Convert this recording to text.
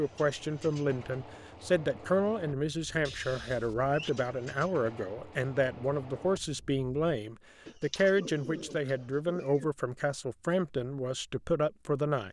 A question from Linton said that Colonel and Mrs. Hampshire had arrived about an hour ago, and that one of the horses being lame, the carriage in which they had driven over from Castle Frampton was to put up for the night.